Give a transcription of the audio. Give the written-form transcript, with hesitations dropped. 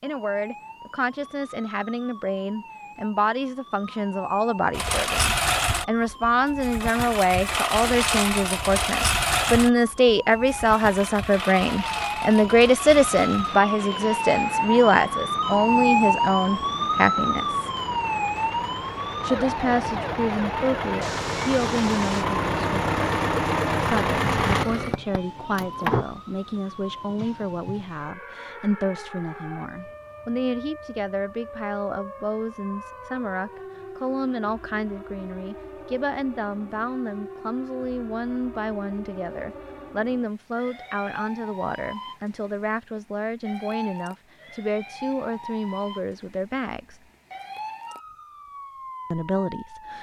In a word, the consciousness inhabiting the brain embodies the functions of all the body's organs and responds in a general way to all their changes of fortune. But in the state, every cell has a separate brain, and the greatest citizen, by his existence, realizes only his own happiness. Should this passage prove inappropriate, he opened another book of scripture. Brothers, the force of charity quiets our will, making us wish only for what we have, and thirst for nothing more. When they had heaped together a big pile of boughs and samarak, column and all kinds of greenery, Gibba and Thumb bound them clumsily one by one together, letting them float out onto the water, until the raft was large and buoyant enough to bear 2 or 3 Mulgars with their bags and abilities.